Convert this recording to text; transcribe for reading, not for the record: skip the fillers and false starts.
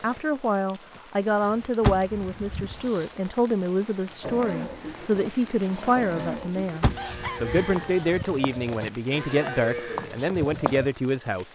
After a while, I got on to the wagon with Mr. Stewart and told him Elizabeth's story so that he could inquire about the man. So Gudbrand stayed there till evening when it began to get dark, and then they went together to his house.